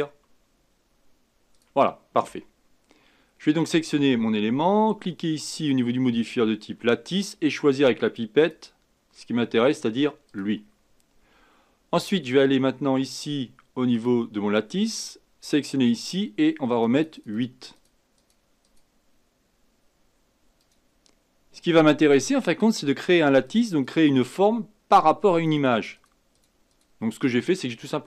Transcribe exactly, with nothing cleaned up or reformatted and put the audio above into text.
Voilà, parfait. Je vais donc sélectionner mon élément, cliquer ici au niveau du modifieur de type lattice et choisir avec la pipette ce qui m'intéresse, c'est-à-dire lui. Ensuite, je vais aller maintenant ici au niveau de mon lattice, sélectionner ici et on va remettre huit. Ce qui va m'intéresser, en fin de compte, c'est de créer un lattice, donc créer une forme par rapport à une image. Donc ce que j'ai fait, c'est que j'ai tout simplement